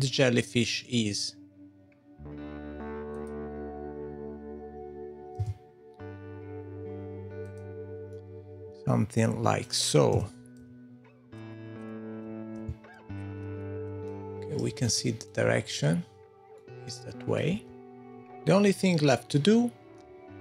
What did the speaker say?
the jellyfish is. Something like so. Okay, we can see the direction is that way. The only thing left to do